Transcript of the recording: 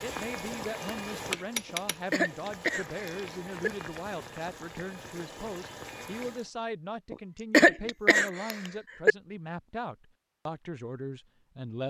It may be that when Mr. Renshaw, having dodged the bears and eluded the wildcat, returns to his post, he will decide not to continue the paper on the lines that presently mapped out, doctor's orders, and left